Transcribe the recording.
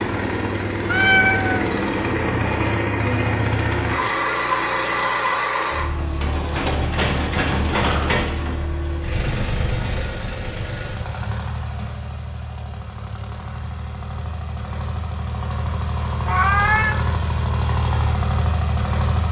(no speech)